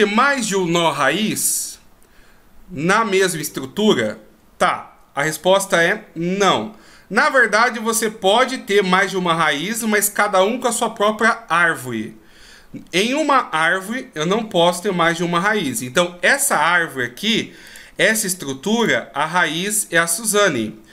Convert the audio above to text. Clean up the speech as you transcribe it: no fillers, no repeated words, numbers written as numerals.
mais de um nó raiz na mesma estrutura? Tá, a resposta é não. Na verdade, você pode ter mais de uma raiz, mas cada um com a sua própria árvore. Em uma árvore, eu não posso ter mais de uma raiz. Então, essa árvore aqui, essa estrutura, a raiz é a Suzane.